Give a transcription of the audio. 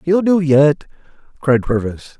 "He'll do yet," cried Purvis.